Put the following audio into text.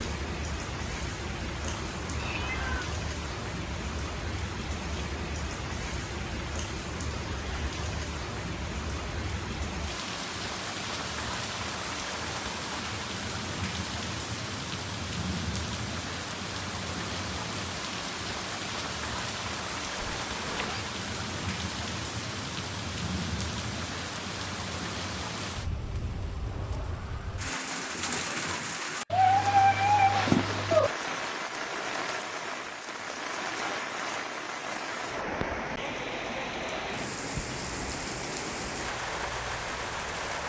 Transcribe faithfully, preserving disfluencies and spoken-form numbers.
(no speech)